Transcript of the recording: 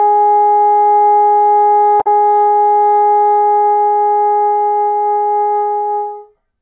(no speech)